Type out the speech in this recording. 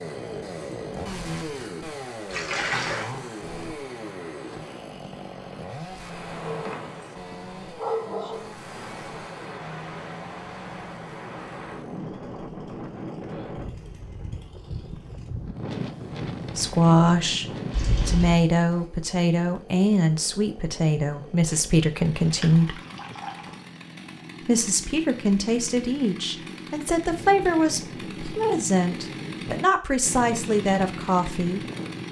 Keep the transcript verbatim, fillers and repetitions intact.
Squash, tomato, potato, and sweet potato, Missus Peterkin continued. Missus Peterkin tasted each and said the flavor was pleasant, but not precisely that of coffee.